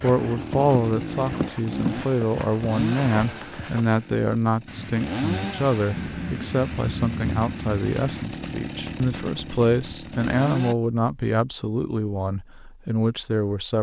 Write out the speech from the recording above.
For it would follow that Socrates and Plato are one man, and that they are not distinct from each other, except by something outside the essence of each. In the first place, an animal would not be absolutely one, in which there were several